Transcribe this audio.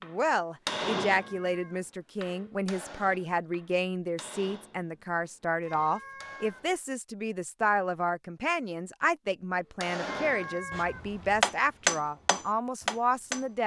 Well, ejaculated Mr. King when his party had regained their seats and the car started off. If this is to be the style of our companions, I think my plan of carriages might be best after all. I'm almost lost in the desert.